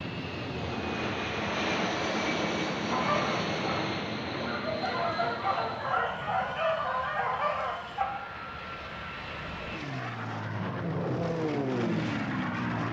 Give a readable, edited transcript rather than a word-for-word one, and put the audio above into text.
(no speech)